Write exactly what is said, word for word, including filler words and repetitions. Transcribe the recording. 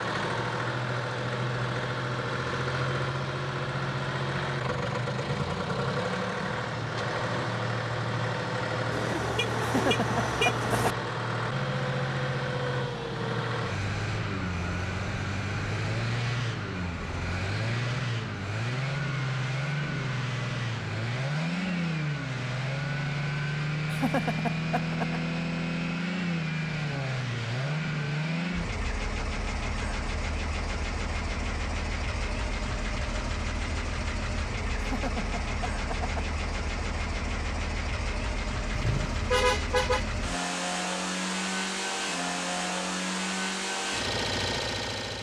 (no speech)